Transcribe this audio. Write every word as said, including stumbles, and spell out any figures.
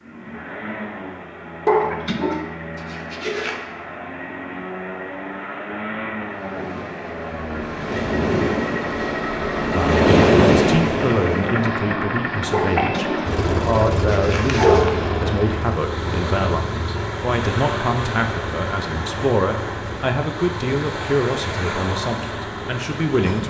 Its teeth alone indicate the weakness of age. Hard, barren wisdom has made havoc in their lands. Though I did not come to Africa as an explorer, I have a good deal of curiosity upon the subject, and should be willing to